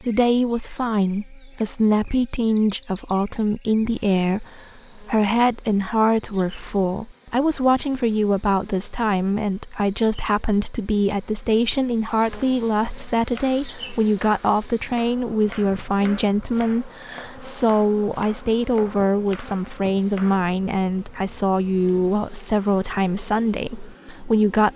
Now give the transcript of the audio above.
The day was fine, a snappy tinge of autumn in the air. Her head and heart were full. "I was watching for you about this time, and I just happened to be at the station in Hartley last Saturday when you got off the train with your fine gentleman. So I stayed over with some friends of mine, and I saw you several times Sunday. When you got